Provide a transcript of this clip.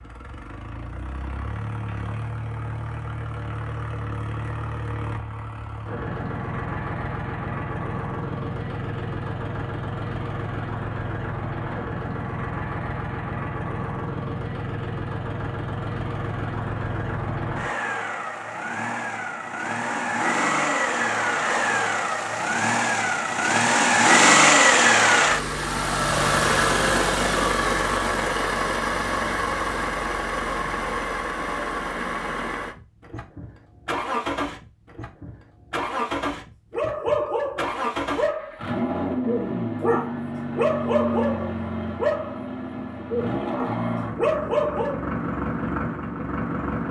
(no speech)